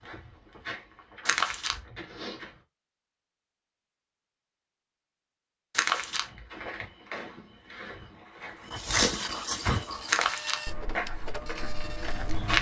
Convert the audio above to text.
(no speech)